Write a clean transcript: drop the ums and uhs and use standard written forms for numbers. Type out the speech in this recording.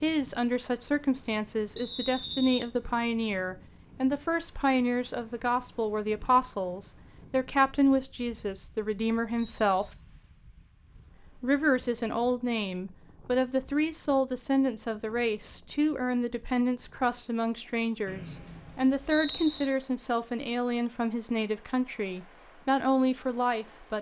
His, under such circumstances, is the destiny of the pioneer, and the first pioneers of the gospel were the apostles. Their captain was Jesus, the Redeemer himself. Rivers is an old name, but of the three sole descendants of the race, two earn the dependent's crust among strangers, and the third considers himself an alien from his native country, not only for life but